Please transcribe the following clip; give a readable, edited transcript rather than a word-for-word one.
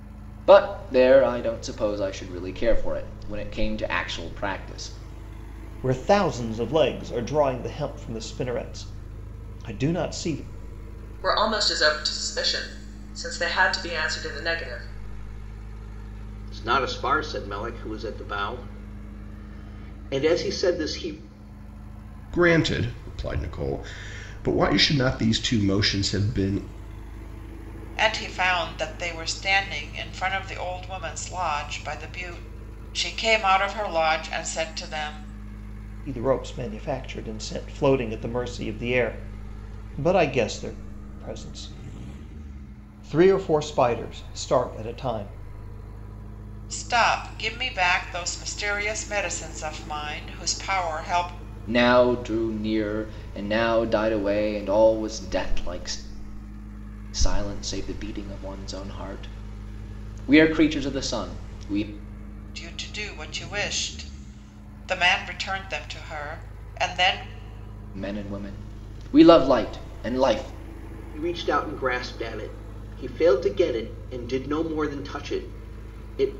But there, I don't suppose I should really care for it, when it came to actual practice. Where thousands of legs are drawing the hemp from the spinnerets, I do not see them. We're almost as open to suspicion, since they had to be answered in the negative. It's not as far, said Melek, who was at the bow. And as he said this, he... Granted, replied Nicole, but why should not these two motions have been... And he found that they were standing in front of the old woman's lodge by the butte. She came out of her lodge and said to them, "The ropes manufactured and sent floating at the mercy of the air, but I guess their presence. 3 or 4 spiders start at a time. Stop, give me back those mysterious medicines of mine, whose power helped." Now drew near, and now died away, and all was death-like silent, save the beating of one's own heart. We are creatures of the sun. We you to do what you wished. The man returned them to her, and then... Men and women. We love light and life. He reached out and grasped at it. He failed to get it, and did no more than touch it. It